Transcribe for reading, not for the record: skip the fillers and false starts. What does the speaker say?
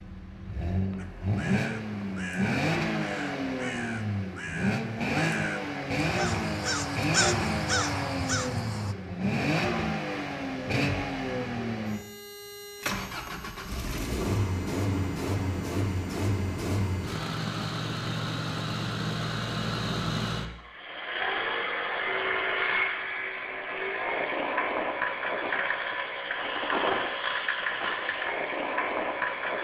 (no speech)